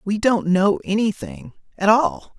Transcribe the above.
We don't know anything at all.